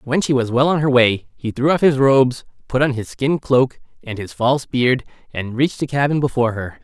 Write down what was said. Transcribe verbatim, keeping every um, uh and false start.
When she was well on her way, he threw off his robes, put on his skin cloak and his false beard, and reached the cabin before her.